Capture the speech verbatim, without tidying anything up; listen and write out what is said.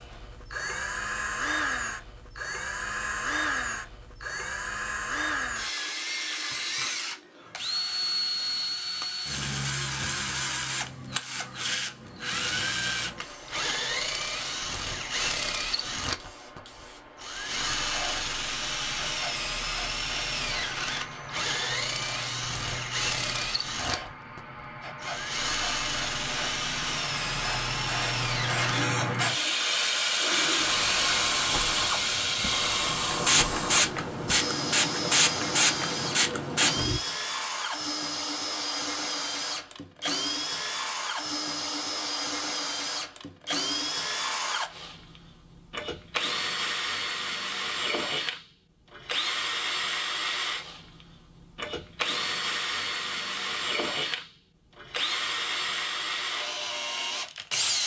(no speech)